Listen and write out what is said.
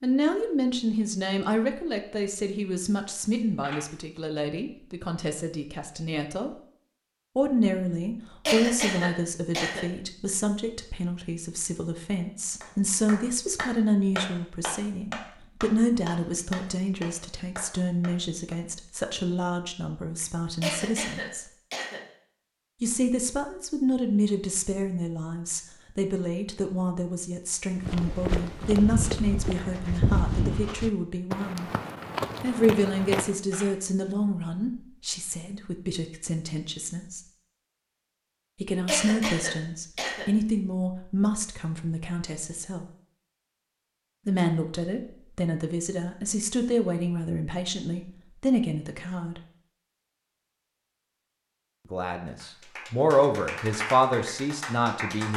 And now you mention his name, I recollect they said he was much smitten by this particular lady, the Contessa di Castagneto. Ordinarily, all survivors of a defeat were subject to penalties of civil offence, and so this was quite an unusual proceeding. But no doubt it was thought dangerous to take stern measures against such a large number of Spartan citizens. You see, the Spartans would not admit of despair in their lives. They believed that while there was yet strength in the body, there must needs be hope in the heart that the victory would be won. "Every villain gets his deserts in the long run," she said with bitter sententiousness. He could ask no questions. Anything more must come from the Countess herself. The man looked at it, then at the visitor, as he stood there waiting rather impatiently, then again at the card. Gladness. Moreover, his father ceased not to be